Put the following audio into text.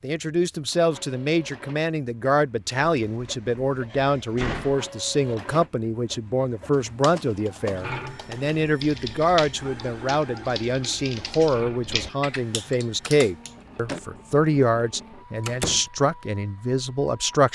They introduced themselves to the major commanding the Guard Battalion, which had been ordered down to reinforce the single company which had borne the first brunt of the affair, and then interviewed the guards who had been routed by the unseen horror which was haunting the famous cave for 30 yards and then struck an invisible obstruction.